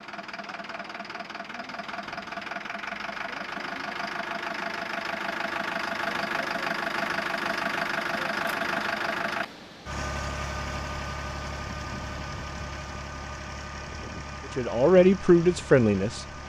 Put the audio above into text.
Which had already proved its friendliness